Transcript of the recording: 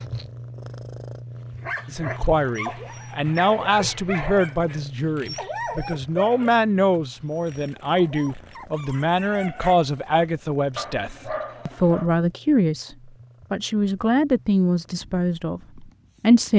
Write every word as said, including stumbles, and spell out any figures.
this inquiry, and now ask to be heard by this jury, because no man knows more than I do of the manner and cause of Agatha Webb's death. I thought rather curious, but she was glad the thing was disposed of, and said